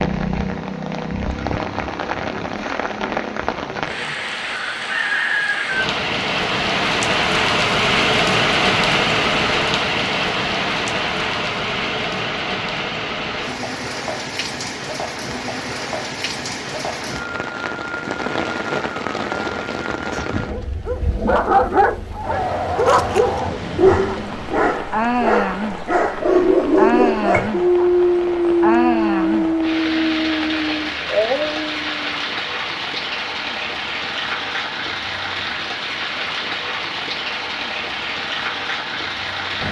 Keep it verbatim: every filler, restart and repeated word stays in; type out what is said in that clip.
(no speech)